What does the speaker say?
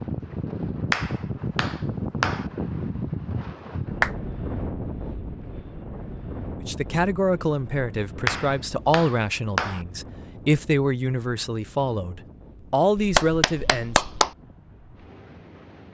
which the categorical imperative prescribes to all rational beings, if they were universally followed. All these relative ends